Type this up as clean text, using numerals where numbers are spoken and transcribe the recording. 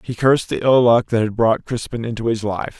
He cursed the ill luck that had brought Crispin into his life.